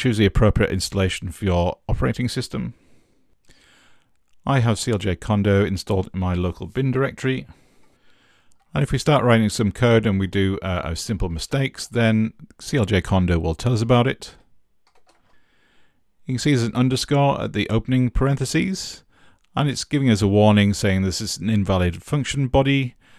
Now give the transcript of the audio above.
Choose the appropriate installation for your operating system. I have CLJ Condo installed in my local bin directory. And if we start writing some code and we do simple mistakes, then CLJ Condo will tell us about it. You can see there's an underscore at the opening parentheses, and it's giving us a warning saying this is an invalid function body.